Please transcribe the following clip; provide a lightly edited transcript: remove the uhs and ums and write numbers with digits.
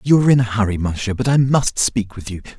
You're in a hurry, Monsieur, but I must speak with you.